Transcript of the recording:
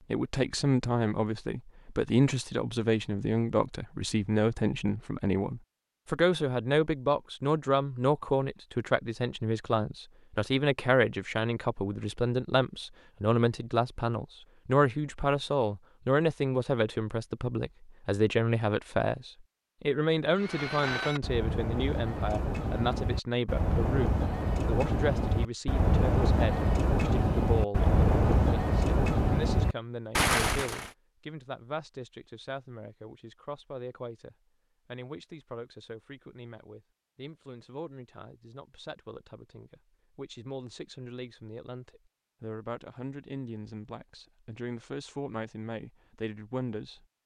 It would take some time, obviously, but the interested observation of the young doctor received no attention from anyone. Fragoso had no big box, nor drum, nor cornet to attract the attention of his clients, not even a carriage of shining copper with resplendent lamps and ornamented glass panels, nor a huge parasol, nor anything whatever to impress the public, as they generally have at fairs. It remained only to define the frontier between the new empire and that of its neighbour, Peru. For what address did he receive the turtle's head and pushed into the ball of the From this has come the name Brazil, given to that vast district of South America which is crossed by the equator, and in which these products are so frequently met with. The influence of ordinary tides is not perceptible at Tabatinga, which is more than 600 leagues from the Atlantic. There were about 100 Indians and blacks, and during the first fortnight in May they did wonders.